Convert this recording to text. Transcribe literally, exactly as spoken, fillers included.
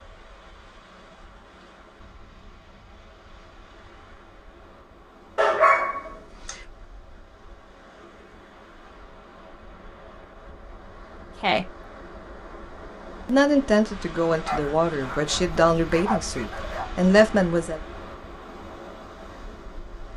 Okay. Not intended to go into the water, but she donned her bathing suit, and Lefman was at